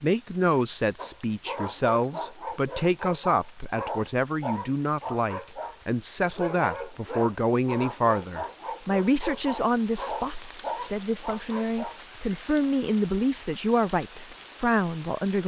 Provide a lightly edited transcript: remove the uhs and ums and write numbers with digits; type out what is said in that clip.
Make no set speech yourselves, but take us up at whatever you do not like, and settle that before going any farther. My researches on this spot, said this functionary, confirm me in the belief that you are right. Frowned while undergoing